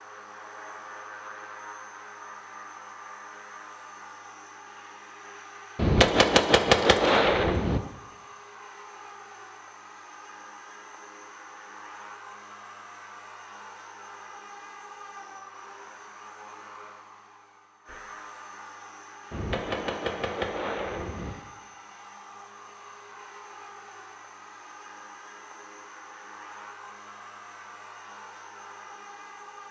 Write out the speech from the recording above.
(no speech)